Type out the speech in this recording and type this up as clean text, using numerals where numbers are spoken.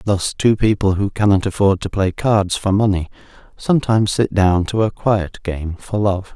Thus, two people who cannot afford to play cards for money sometimes sit down to a quiet game for love.